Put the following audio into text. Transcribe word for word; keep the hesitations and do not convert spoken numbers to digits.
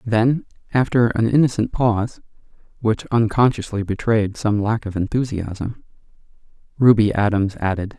Then, after an innocent pause, which unconsciously betrayed some lack of enthusiasm, Ruby Adams added,